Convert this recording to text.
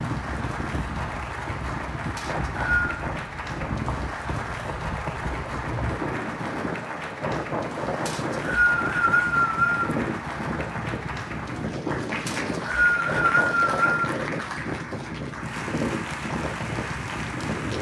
(no speech)